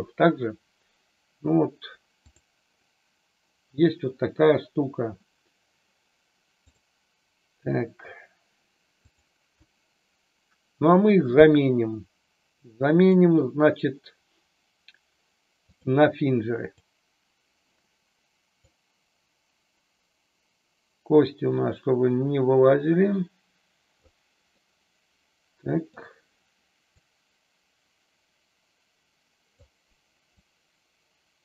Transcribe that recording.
Также, ну вот, есть вот такая штука. Так. Ну а мы их заменим. Заменим, значит, на финджеры. Кости у нас, чтобы не вылазили. Так.